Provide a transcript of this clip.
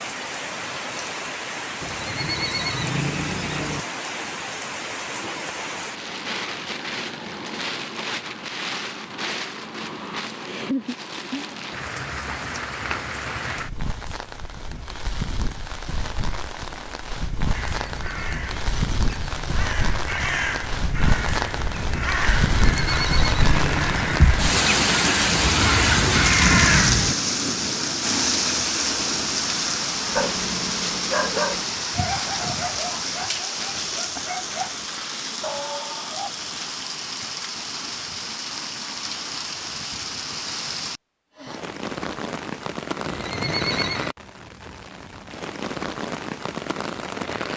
(no speech)